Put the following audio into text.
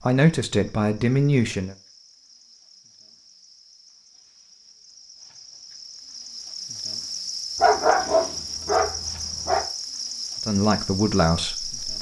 I noticed it by a diminution. I don't like the woodlouse.